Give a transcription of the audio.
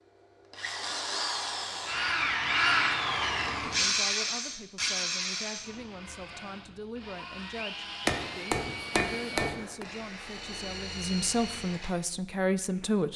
Things are what other people solve them without giving oneself time to deliberate and judge. And very often Sir John fetches our letters himself from the post and carries them to it.